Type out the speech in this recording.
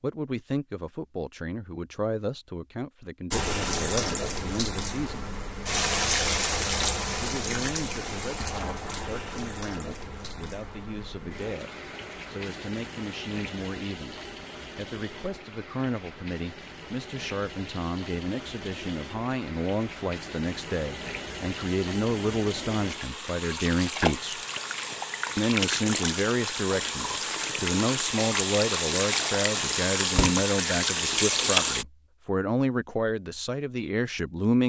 What would we think of a football trainer who would try thus to account for the condition of his 11 at the end of the season? It was arranged that the red cloud would start from the ground without the use of the gale, so as to make the machines more even. At the request of the Carnival Committee, Mr. Sharp and Tom gave an exhibition of high and long flights the next day, and created no little astonishment by their daring feats. Men were sent in various directions, to the no small delight of a large crowd that gathered in the meadow back of the Swift property, for it only required the sight of the airship looming